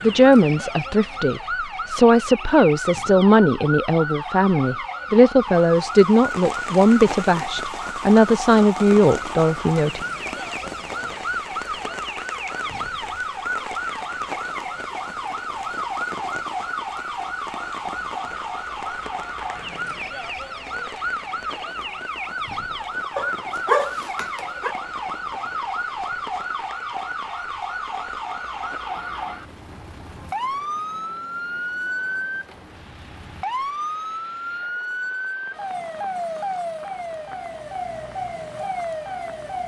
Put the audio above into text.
The Germans are thrifty, so I suppose there's still money in the Elwell family. The little fellows did not look one bit abashed. Another sign of New York, Dorothy noted.